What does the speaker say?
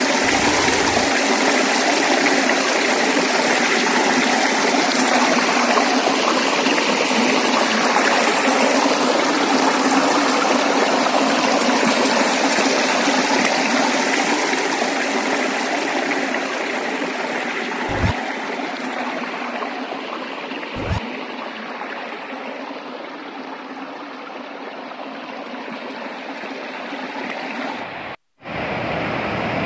(no speech)